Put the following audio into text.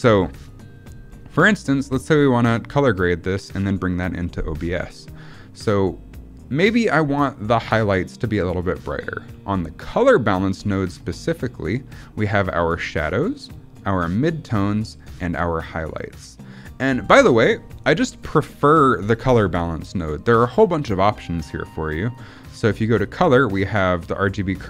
So for instance, let's say we want to color grade this and then bring that into OBS. So maybe I want the highlights to be a little bit brighter. On the color balance node specifically, we have our shadows, our midtones, and our highlights. And by the way, I just prefer the color balance node. There are a whole bunch of options here for you. So if you go to color, we have the RGB